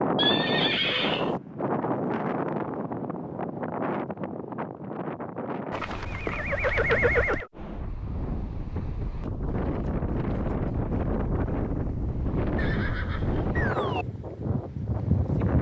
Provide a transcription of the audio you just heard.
(no speech)